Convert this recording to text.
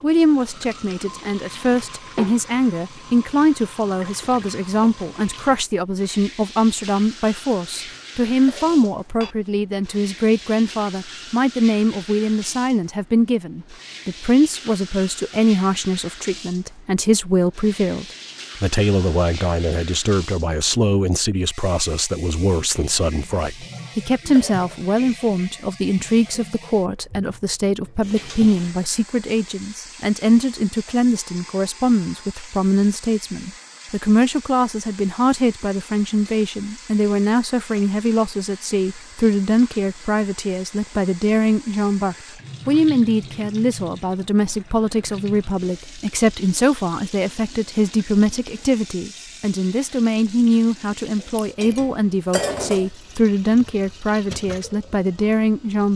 William was checkmated and at first, in his anger, inclined to follow his father's example and crush the opposition of Amsterdam by force. To him, far more appropriately than to his great-grandfather, might the name of William the Silent have been given. The prince was opposed to any harshness of treatment, and his will prevailed. The tale of the Black Diamond had disturbed her by a slow, insidious process that was worse than sudden fright. He kept himself well informed of the intrigues of the court and of the state of public opinion by secret agents, and entered into clandestine correspondence with prominent statesmen. The commercial classes had been hard hit by the French invasion, and they were now suffering heavy losses at sea through the Dunkirk privateers led by the daring Jean Bart. William indeed cared little about the domestic politics of the Republic, except insofar as they affected his diplomatic activities, and in this domain he knew how to employ able and devoted sea through the Dunkirk privateers led by the daring Jean